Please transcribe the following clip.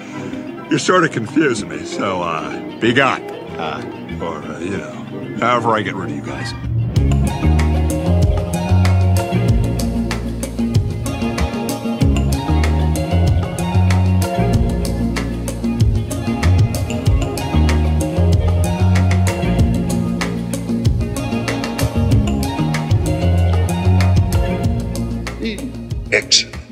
You're sort of confusing me, so, be gone. Or, you know, however I get rid of you guys. Excellent.